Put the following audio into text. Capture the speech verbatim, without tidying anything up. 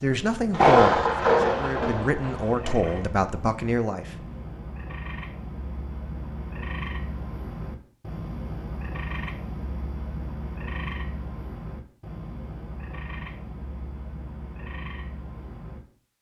There's nothing horrible that's ever been written or told about the Buccaneer life.